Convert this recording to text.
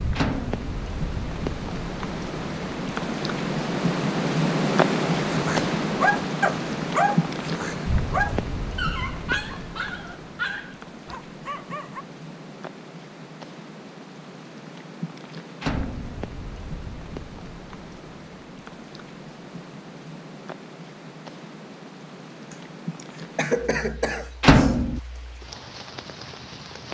(no speech)